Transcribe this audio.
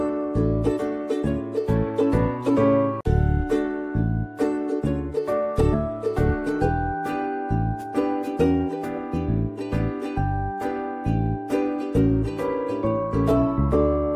(no speech)